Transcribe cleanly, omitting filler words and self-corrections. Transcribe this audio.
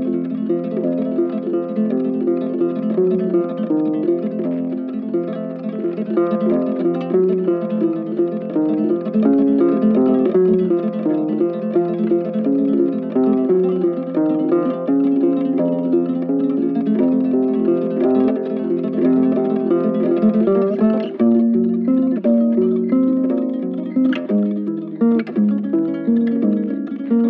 (no speech)